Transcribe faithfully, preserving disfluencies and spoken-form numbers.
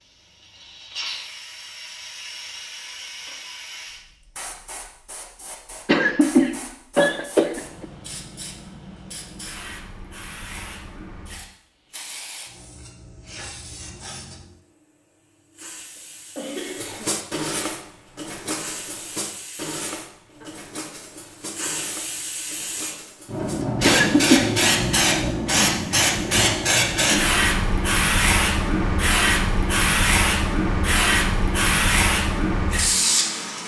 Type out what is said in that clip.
(no speech)